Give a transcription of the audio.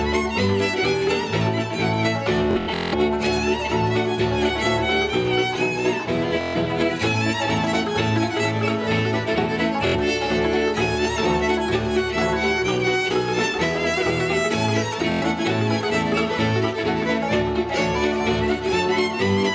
(no speech)